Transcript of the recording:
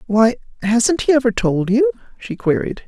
"Why, hasn't he ever told you?" she queried.